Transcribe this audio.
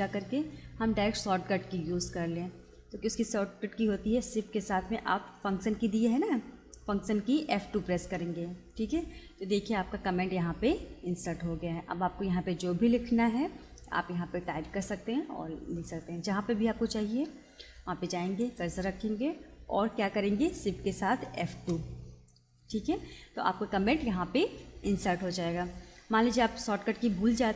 करके हम direct shortcut की यूज़ कर लें। तो उसकी शॉर्टकट की होती है शिफ्ट के साथ में आप फंक्शन की दिए है ना, फंक्शन की F2 प्रेस करेंगे, ठीक है। तो देखिए आपका कमेंट यहाँ पे इंसर्ट हो गया है। अब आपको यहाँ पे जो भी लिखना है आप यहाँ पे टाइप कर सकते हैं और लिख सकते हैं। जहाँ पे भी आपको चाहिए वहाँ पे जाएंगे, कर्सर रखेंगे और क्या करेंगे शिफ्ट के साथ F2, ठीक है। तो आपका कमेंट यहाँ पे इंसर्ट हो जाएगा। मान लीजिए आप शॉर्टकट की भूल जाते